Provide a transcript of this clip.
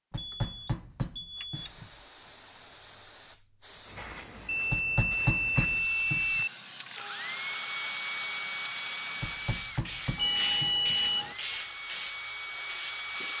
(no speech)